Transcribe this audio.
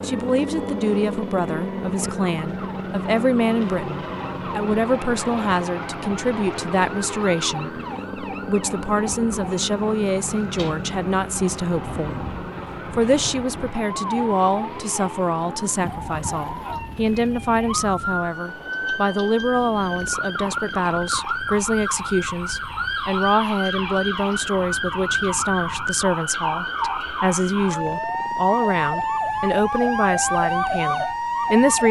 She believed it the duty of her brother, of his clan, of every man in Britain, at whatever personal hazard, to contribute to that restoration which the partisans of the Chevalier St. George had not ceased to hope for. For this she was prepared to do all, to suffer all, to sacrifice all. He indemnified himself, however, by the liberal allowance of desperate battles, grisly executions, and raw head and bloody bone stories with which he astonished the servants' hall, as is usual, all around, and opening by a sliding panel. In this